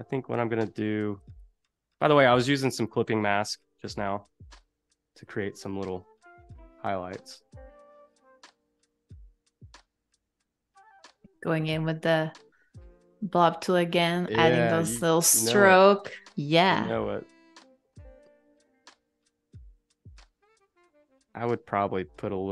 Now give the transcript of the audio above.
I think what I'm going to do, by the way, I was using some clipping mask just now to create some little highlights. Going in with the blob tool again, adding those little stroke. Yeah. You know it. I would probably put a little